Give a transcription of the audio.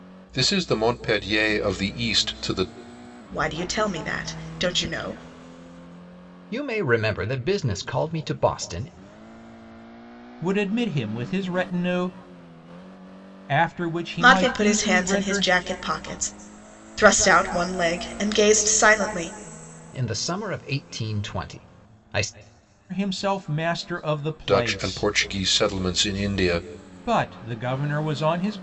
This is the Montpellier of the East to the... Why do you tell me that? Don't you know? You may remember that business called me to Boston. Would admit him with his retinue, after which he Montfort put his hands in his jacket pockets, thrust out one leg, and gazed silently. In the summer of 1820, I himself master of the place. Dutch and Portuguese settlements in India. But the governor was on his